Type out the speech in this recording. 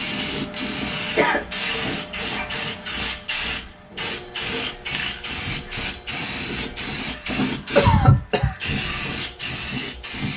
(no speech)